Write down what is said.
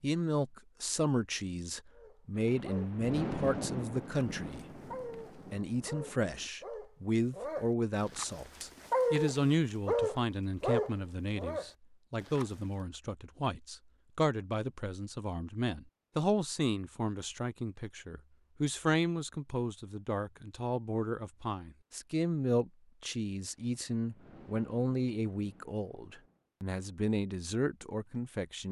in-milk summer cheese made in many parts of the country and eaten fresh, with or without salt. It is unusual to find an encampment of the natives, like those of the more instructed whites, guarded by the presence of armed men. The whole scene formed a striking picture, whose frame was composed of the dark and tall border of pine. Skim milk cheese eaten when only a week old, and has been a dessert or confection